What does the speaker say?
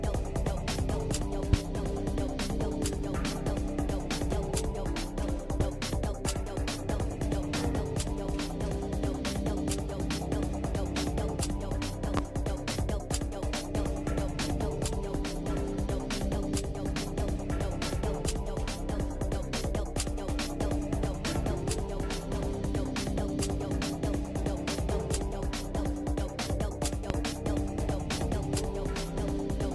(no speech)